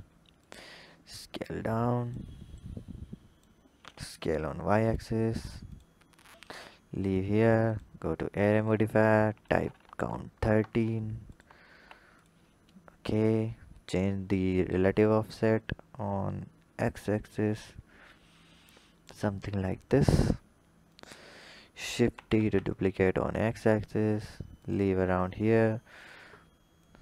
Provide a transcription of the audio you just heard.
Scale down, scale on y-axis, leave here, go to array modifier, type count 13. Okay, change the relative offset on x-axis, something like this. Shift T to duplicate on x-axis, leave around here,